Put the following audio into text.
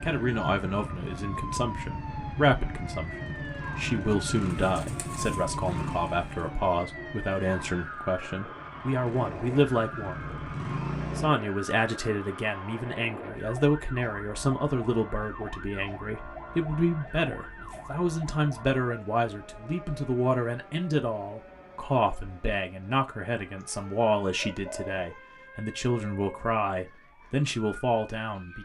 Katerina Ivanovna is in consumption. Rapid consumption. She will soon die, said Raskolnikov after a pause, without answering the question. We are one. We live like one. Sonia was agitated again, and even angry, as though a canary or some other little bird were to be angry. It would be better, 1,000 times better and wiser, to leap into the water and end it all, cough and beg and knock her head against some wall as she did today, and the children will cry. Then she will fall down,